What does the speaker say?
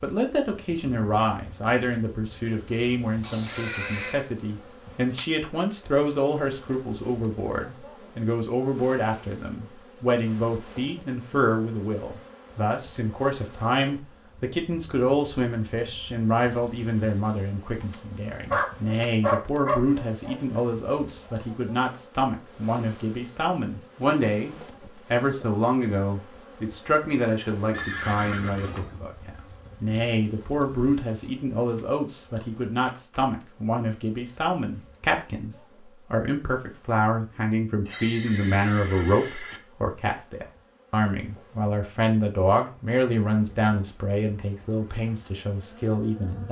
But let that occasion arise, either in the pursuit of game or in some case of necessity, and she at once throws all her scruples overboard, and goes overboard after them, wetting both feet and fur with a will. Thus, in course of time, the kittens could all swim and fish, and rivalled even their mother in quickness and daring. Nay, the poor brute has eaten all his oats, but he could not stomach one of Gibbey's salmon. One day, ever so long ago, it struck me that I should like to try and write a book about cats. Nay, the poor brute has eaten all his oats, but he could not stomach one of Gibbey's salmon. Catkins are imperfect flowers hanging from trees in the manner of a rope or cat's tail. Charming, while our friend the dog merely runs down his prey and takes little pains to show skill even in that.